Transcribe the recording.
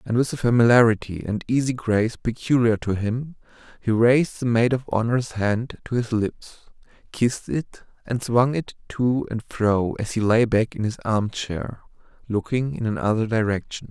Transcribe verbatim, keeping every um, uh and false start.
and with the familiarity and easy grace peculiar to him, he raised the maid of honor's hand to his lips, kissed it, and swung it to and fro as he lay back in his armchair, looking in another direction.